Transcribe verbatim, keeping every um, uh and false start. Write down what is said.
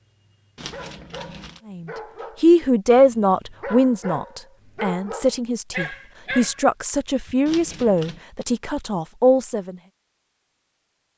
He who dares not wins not, and, setting his teeth, he struck such a furious blow that he cut off all seven heads.